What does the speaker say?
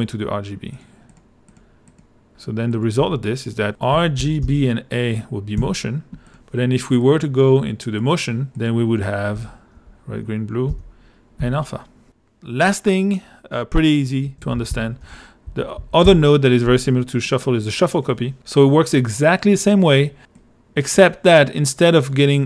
into the RGB. So then the result of this is that RGB and A will be motion. But then if we were to go into the motion, then we would have red, green, blue, and alpha. Last thing, pretty easy to understand. The other node that is very similar to shuffle is the shuffle copy. So it works exactly the same way, except that instead of getting